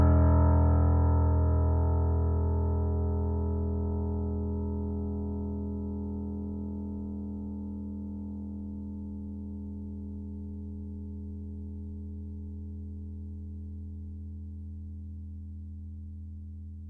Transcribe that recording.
(no speech)